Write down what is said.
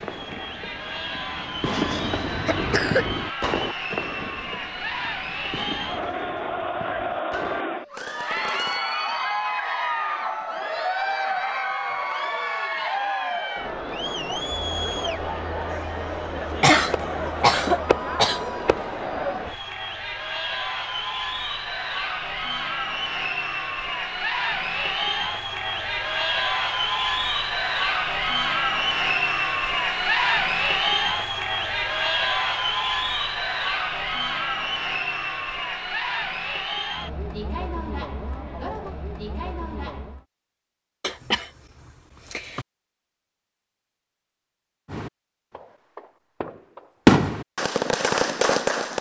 (no speech)